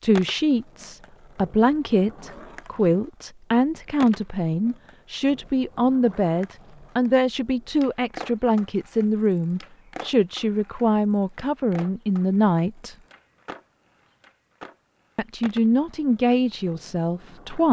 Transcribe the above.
2 sheets, a blanket, quilt and counterpane should be on the bed, and there should be 2 extra blankets in the room should she require more covering in the night. That you do not engage yourself twice.